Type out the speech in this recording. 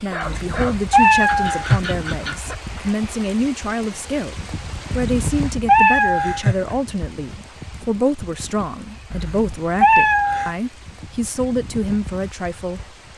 Now, behold the two chieftains upon their legs, commencing a new trial of skill, where they seemed to get the better of each other alternately, for both were strong, and both were active. Aye, he sold it to him for a trifle,